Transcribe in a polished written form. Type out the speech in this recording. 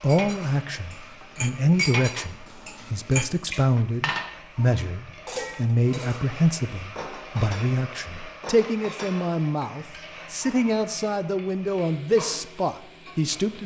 All action in any direction is best expounded, measured, and made apprehensible by reaction. Taking it from my mouth, sitting outside the window on this spot, he stooped